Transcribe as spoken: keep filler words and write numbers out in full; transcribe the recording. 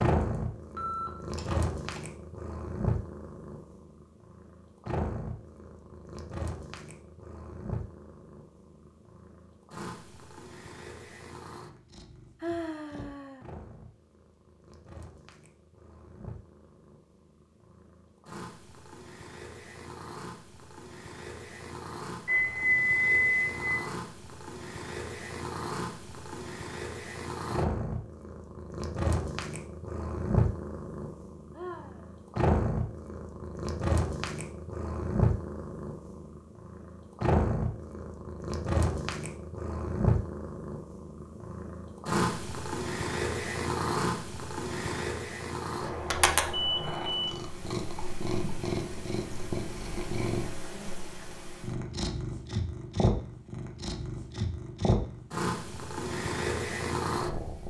(no speech)